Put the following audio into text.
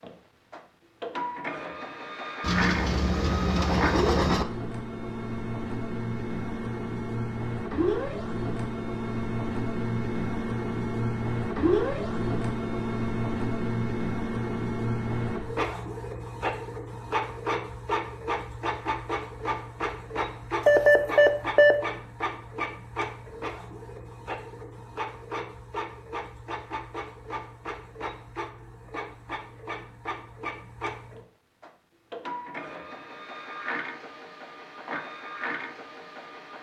(no speech)